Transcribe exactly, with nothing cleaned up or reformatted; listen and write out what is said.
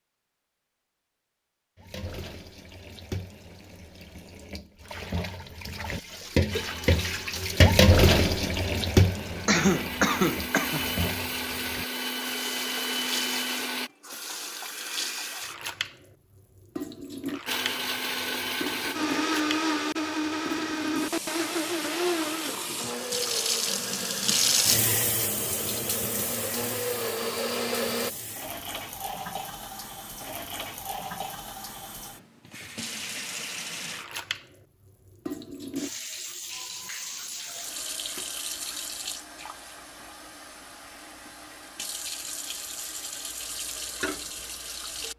(no speech)